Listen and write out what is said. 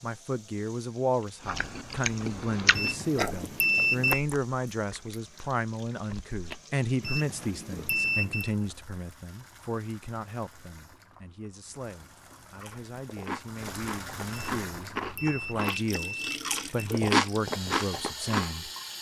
My footgear was of walrus hide, cunningly blended with seal gum. The remainder of my dress was as primal and uncouth. And he permits these things, and continues to permit them, for he cannot help them, and he is a slave. Out of his ideas he may weave clean theories, beautiful ideals, but he is working with ropes of sand.